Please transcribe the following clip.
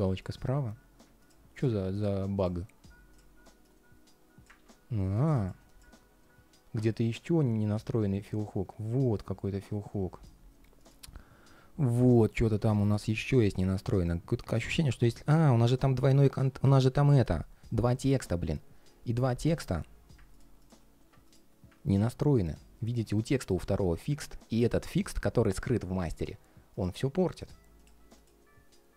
Галочка справа. Что за баг? Где-то еще не настроенный филхук. Вот какой-то филхук. Вот, что-то там у нас еще есть не настроено. Какое-то ощущение, что есть... у нас же там двойной контент. У нас же там два текста, блин. И два текста не настроены. Видите, у текста у второго фикст. И этот фикст, который скрыт в мастере, он все портит.